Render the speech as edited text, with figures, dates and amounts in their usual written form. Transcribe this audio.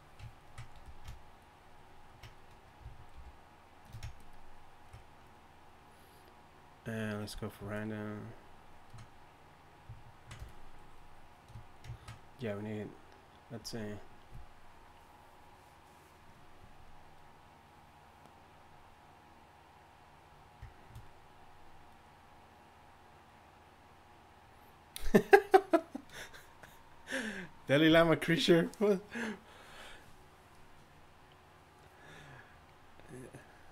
And let's go for random. Yeah, we need, let's see. Dalai Lama creature. What?